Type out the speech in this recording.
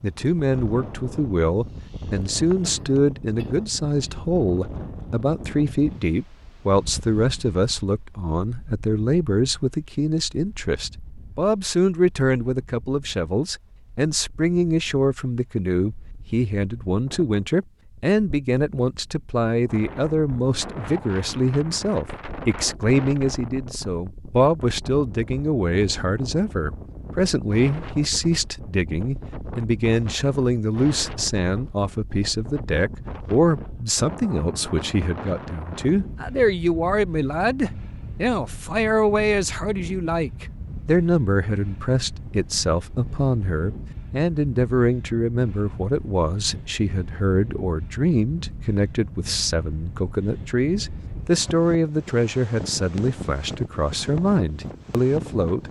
The two men worked with a will, and soon stood in a good-sized hole, about 3 feet deep, whilst the rest of us looked on at their labours with the keenest interest. Bob soon returned with a couple of shovels, and springing ashore from the canoe, he handed one to Winter, and began at once to ply the other most vigorously himself, exclaiming as he did so. Bob was still digging away as hard as ever. Presently he ceased digging, and began shoveling the loose sand off a piece of the deck, or something else which he had got down to. There you are, my lad. Now fire away as hard as you like. Their number had impressed itself upon her, and endeavoring to remember what it was she had heard or dreamed connected with 7 coconut trees, the story of the treasure had suddenly flashed across her mind. Fully afloat,